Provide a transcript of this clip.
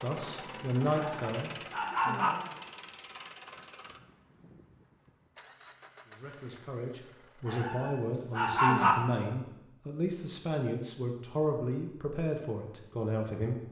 Thus, when night fell, reckless courage was a byword on the seas of the Main. At least the Spaniards were tolerably prepared for it. Gone out of him.